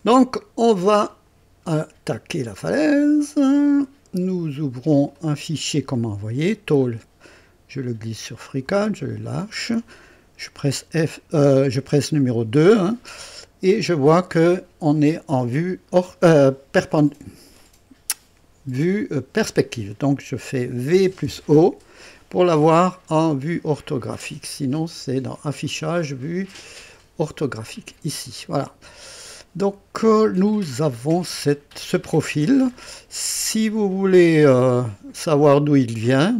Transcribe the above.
Donc on va attaquer la falaise. Nous ouvrons un fichier comme envoyé, tôle. Je le glisse sur FreeCAD, je le lâche. Je presse numéro 2 hein, et je vois qu'on est en vue perspective. Donc je fais V plus O pour l'avoir en vue orthographique. Sinon c'est dans affichage vue orthographique ici. Voilà. Donc nous avons ce profil. Si vous voulez savoir d'où il vient,